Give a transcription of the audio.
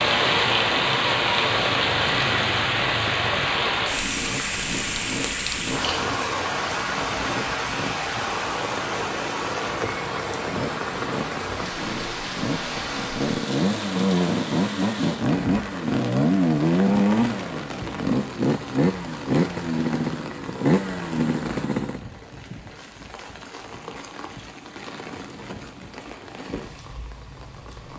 (no speech)